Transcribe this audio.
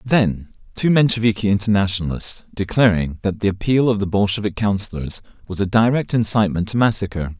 Then, 2 Mensheviki internationalists declaring that the appeal of the Bolshevik councillors was a direct incitement to massacre.